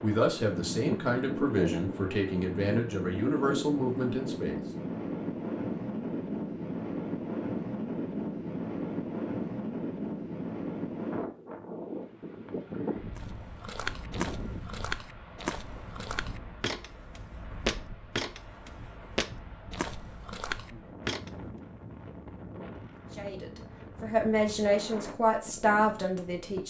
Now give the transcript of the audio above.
We thus have the same kind of provision for taking advantage of a universal movement in space. For her imagination was quite starved under their teaching.